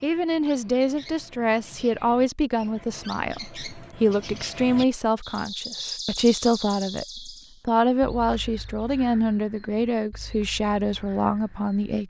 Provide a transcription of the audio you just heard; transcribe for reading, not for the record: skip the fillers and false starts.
Even in his days of distress, he had always begun with a smile. He looked extremely self-conscious, but she still thought of it while she strolled again under the great oaks whose shadows were long upon the acres.